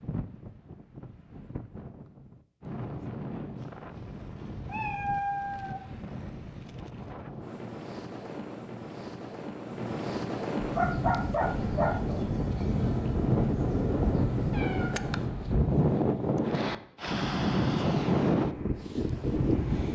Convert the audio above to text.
(no speech)